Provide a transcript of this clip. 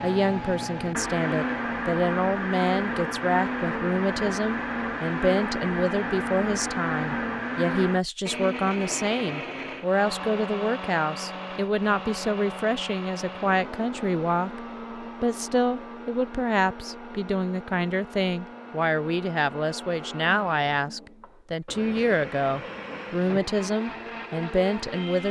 A young person can stand it, but an old man gets racked with rheumatism and bent and withered before his time. Yet he must just work on the same, or else go to the workhouse. It would not be so refreshing as a quiet country walk, but still, it would perhaps be doing the kinder thing. Why are we to have less wage now, I ask, than 2 years ago? Rheumatism and bent and withered